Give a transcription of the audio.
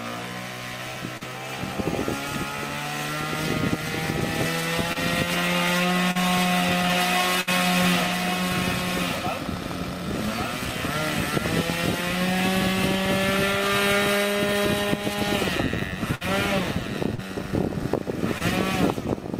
(no speech)